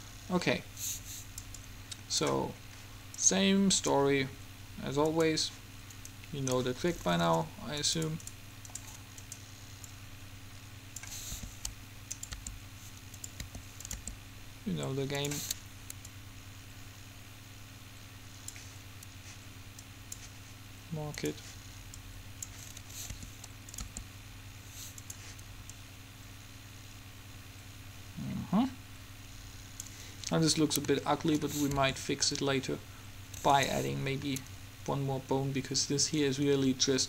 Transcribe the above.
Okay, so same story as always. You know the trick by now, I assume. You know the game. Market. Now this looks a bit ugly, but we might fix it later by adding maybe one more bone, because this here is really just